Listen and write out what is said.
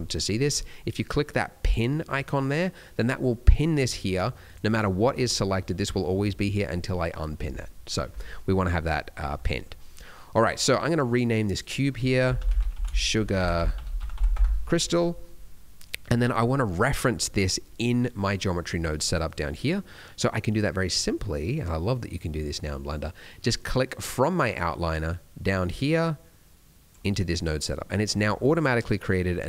To see this, if you click that pin icon there, then that will pin this here. No matter what is selected, this will always be here until I unpin that. So we want to have that pinned. All right, so I'm going to rename this cube here, Sugar Crystal. And then I want to reference this in my geometry node setup down here. So I can do that very simply. And I love that you can do this now in Blender. Just click from my outliner down here into this node setup. And it's now automatically created